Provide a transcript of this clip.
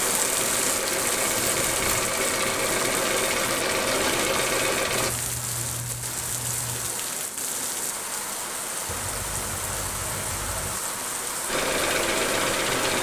(no speech)